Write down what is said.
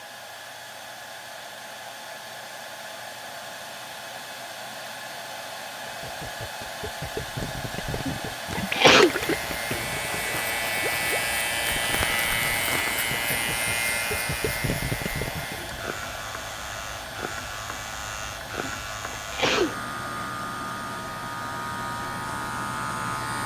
(no speech)